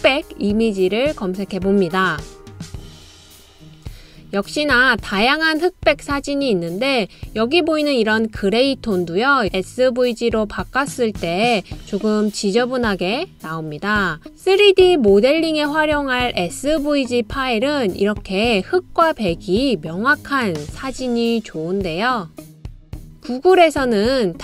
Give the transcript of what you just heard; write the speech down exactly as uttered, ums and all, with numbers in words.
흑백 이미지를 검색해 봅니다. 역시나 다양한 흑백 사진이 있는데 여기 보이는 이런 그레이 톤도요, 에스브이지로 바꿨을 때 조금 지저분하게 나옵니다. 쓰리디 모델링에 활용할 에스브이지 파일은 이렇게 흑과 백이 명확한 사진이 좋은데요. 구글에서는